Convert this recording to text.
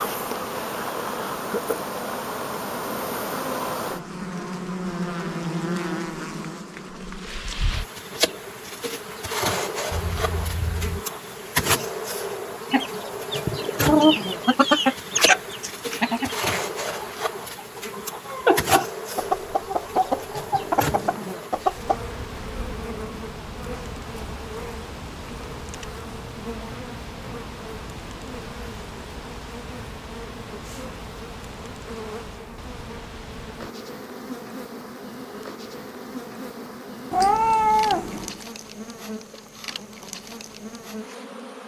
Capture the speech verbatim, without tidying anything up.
(no speech)